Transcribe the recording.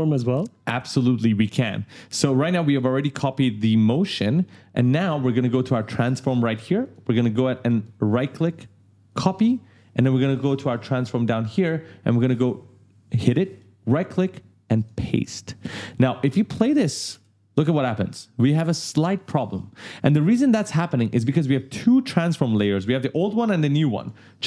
as well? Absolutely, we can. So right now we have already copied the motion, and now we're going to go to our transform right here. We're going to go ahead and right click, copy, and then we're going to go to our transform down here, and we're going to go hit it, right click, and paste. Now, if you play this, look at what happens. We have a slight problem. And the reason that's happening is because we have two transform layers. We have the old one and the new one.